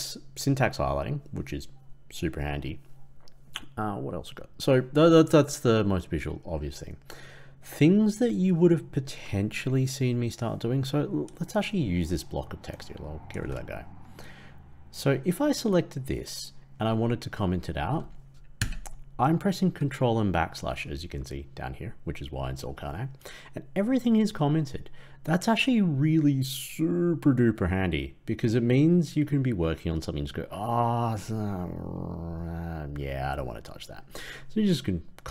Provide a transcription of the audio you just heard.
syntax highlighting, which is super handy. What else we got? So that's the most visual, obvious thing. Things that you would have potentially seen me start doing. So let's actually use this block of text here. I'll get rid of that guy. So if I selected this and I wanted to comment it out, I'm pressing Control and \, as you can see down here, which is why it's all Karnak, and everything is commented. That's actually really super duper handy, because it means you can be working on something and just go, oh, yeah, I don't want to touch that. So you just can